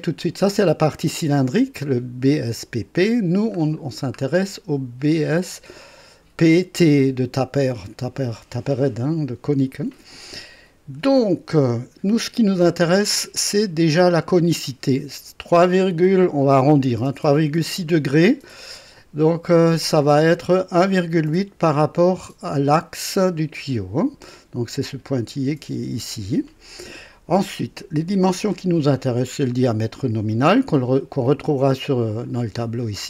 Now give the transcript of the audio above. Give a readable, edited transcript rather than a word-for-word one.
Tout de suite, ça c'est la partie cylindrique, le BSPP. Nous, on s'intéresse au BSPT de Taperet, hein, de Koniken. Donc, nous, ce qui nous intéresse, c'est déjà la conicité. 3, on va arrondir, hein, 3,6 degrés. Donc, ça va être 1,8 par rapport à l'axe du tuyau. Hein. Donc, c'est ce pointillé qui est ici. Ensuite, les dimensions qui nous intéressent, c'est le diamètre nominal qu'on retrouvera dans le tableau ici.